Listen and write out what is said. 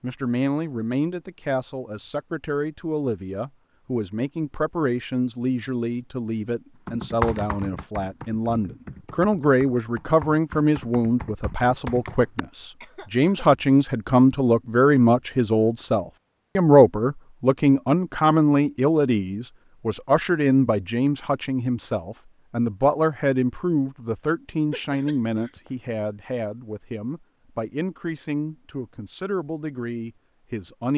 Mr. Manley remained at the castle as secretary to Olivia, who was making preparations leisurely to leave it and settle down in a flat in London. Colonel Grey was recovering from his wound with a passable quickness. James Hutchings had come to look very much his old self. William Roper, looking uncommonly ill at ease, was ushered in by James Hutchings himself, and the butler had improved the 13 shining minutes he had had with him by increasing to a considerable degree his